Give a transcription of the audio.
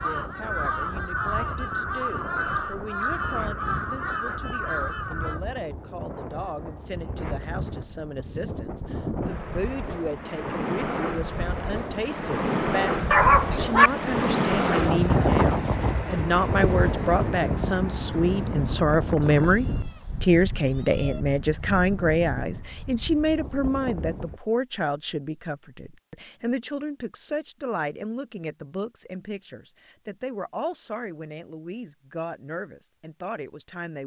This, however, you neglected to do, for when you had fallen insensible to the earth, and Yoletta had called the dog and sent it to the house to summon assistance, the food you had taken with you was found untasted in the basket. Did she not understand my meaning now? Had not my words brought back some sweet and sorrowful memory? Tears came into Aunt Madge's kind gray eyes, and she made up her mind that the poor child should be comforted. And the children took such delight in looking at the books and pictures that they were all sorry when Aunt Louise got nervous and thought it was time they